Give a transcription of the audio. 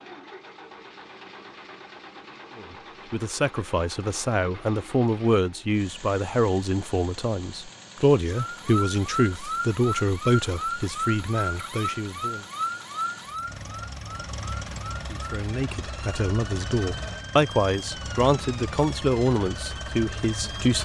with the sacrifice of a sow and the form of words used by the heralds in former times. Claudia, who was in truth the daughter of Boter, his freed man, though she was born thrown naked at her mother's door, likewise granted the consular ornaments to his